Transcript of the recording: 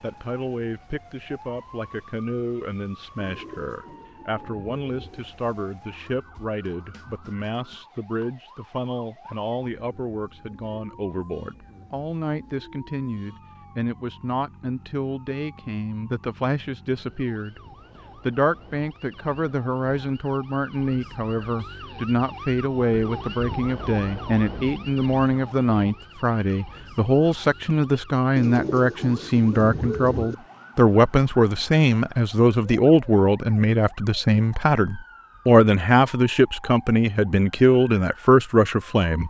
That tidal wave picked the ship up like a canoe and then smashed her. After one list to starboard, the ship righted, but the masts, the bridge, the funnel, and all the upper works had gone overboard. All night this continued, and it was not until day came that the flashes disappeared. The dark bank that covered the horizon toward Martinique, however, did not fade away with the breaking of day, and at 8 in the morning of the 9th, Friday, the whole section of the sky in that direction seemed dark and troubled. Their weapons were the same as those of the Old World and made after the same pattern. More than half of the ship's company had been killed in that first rush of flame.